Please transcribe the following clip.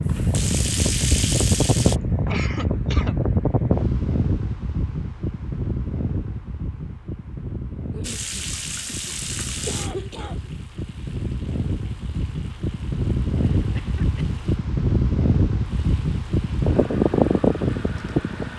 (no speech)